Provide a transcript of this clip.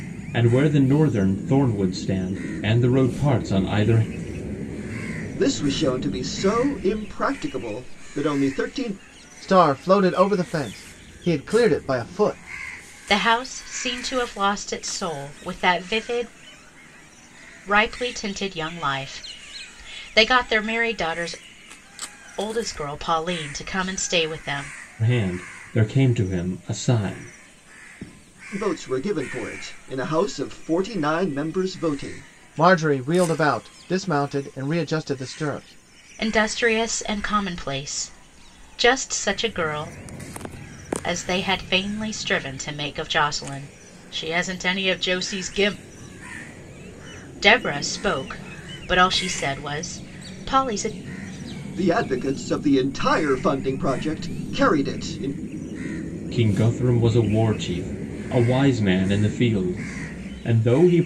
and where the northern thornwoods stand, and the road parts on either. This was shown to be so impracticable that only 13 Star floated over the fence. He had cleared it by a foot. The house seemed to have lost its soul with that vivid, ripely tinted young life. They got their married daughter's oldest girl, Pauline, to come and stay with them. There came to him a sign. Votes were given for it, in a house of 49 members voting. Marjorie wheeled about, dismounted, and readjusted the stirrups. Industrious and commonplace. Just such a girl as they had vainly striven to make of Jocelyn. She hasn't any of Josie's gimp. Deborah spoke, but all she said was, Polly's a... The advocates of the entire funding project carried it. King Guthrum was a war chief, a wise man in the field, and though he